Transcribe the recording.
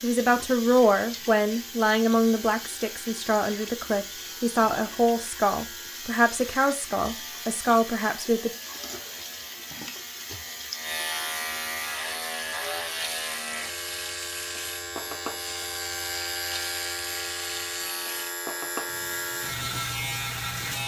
He was about to roar when, lying among the black sticks and straw under the cliff, he saw a whole skull, perhaps a cow's skull, a skull perhaps with the